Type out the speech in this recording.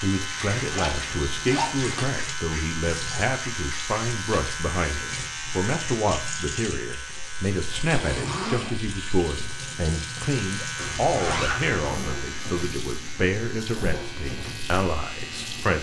He was glad at last to escape through a crack, though he left half of his fine brush behind him. For Master Wasp, the terrier, made a snap at him just as he was going, and cleaned all the hair off of it so that it was bare as a rat's tail. Allies.